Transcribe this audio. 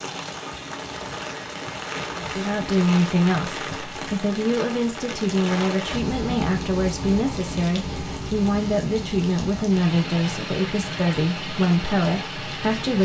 They don't do anything else. With a view of instituting whatever treatment may afterwards be necessary, we wind up the treatment with another dose of Apis 30, 1 pellet, after which